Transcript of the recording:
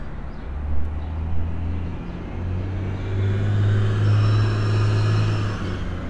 (no speech)